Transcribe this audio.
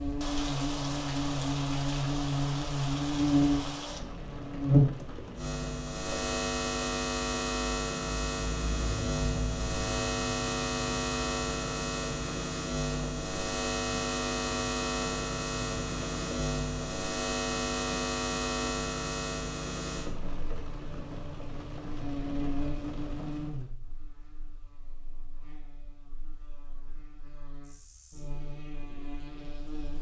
(no speech)